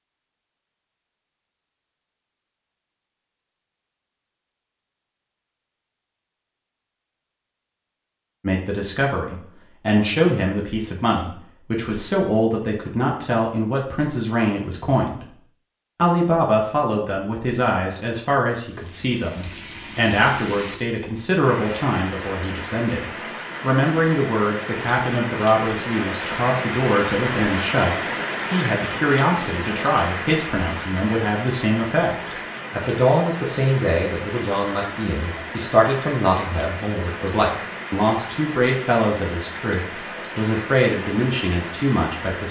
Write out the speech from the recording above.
make the discovery, and showed him the piece of money, which was so old that they could not tell in what prince's reign it was coined. Ali Baba followed them with his eyes as far as he could see them, and afterwards stayed a considerable time before he descended. Remembering the words the captain of the robbers used to cause the door to open and shut, he had the curiosity to try if his pronouncing them would have the same effect. At the dawn of the same day that Little John left the inn, he started from Nottingham homeward for Blyth. Lost 2 brave fellows of his troop, was afraid of diminishing it too much by